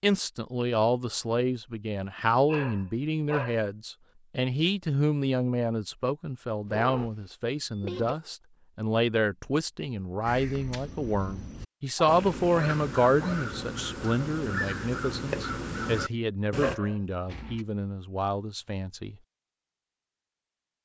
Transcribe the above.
Instantly all the slaves began howling and beating their heads, and he to whom the young man had spoken fell down with his face in the dust, and lay there twisting and writhing like a worm. He saw before him a garden of such splendor and magnificence as he had never dreamed of even in his wildest fancy.